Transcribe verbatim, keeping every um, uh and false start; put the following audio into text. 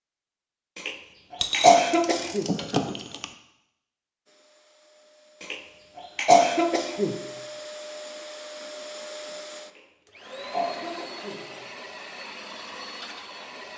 (no speech)